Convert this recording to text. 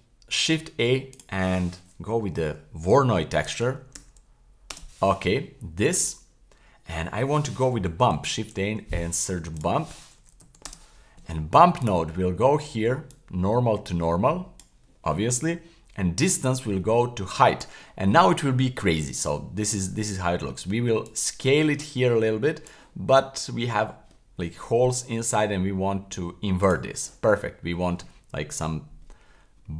Shift A and go with the Voronoi texture. Okay, this. And I want to go with the bump. Shift A and search bump. And bump node will go here, normal to normal, obviously. And distance will go to height. And now it will be crazy. So this is how it looks. We will scale it here a little bit, but we have like holes inside and we want to invert this. Perfect. We want like some